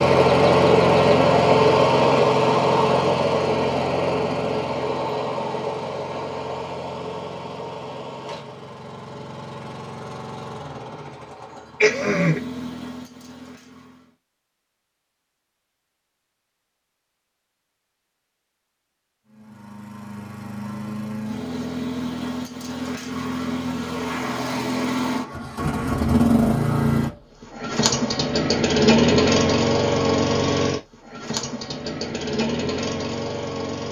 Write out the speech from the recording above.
(no speech)